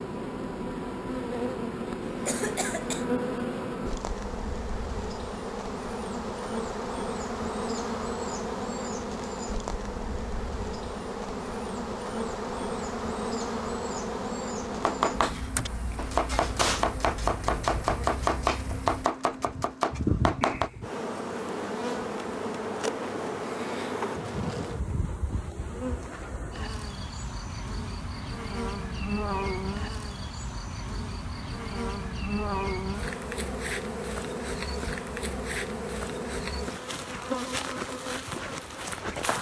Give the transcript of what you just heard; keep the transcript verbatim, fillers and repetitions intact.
(no speech)